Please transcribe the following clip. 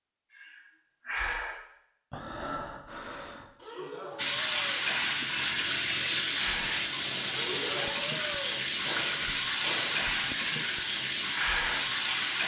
(no speech)